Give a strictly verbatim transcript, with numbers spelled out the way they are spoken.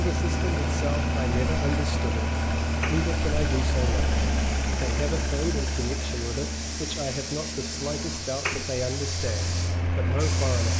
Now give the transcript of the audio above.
The system itself, I never understood it, neither can I do so now. They have a code in connection with it, which I have not the slightest doubt that they understand, but no foreigner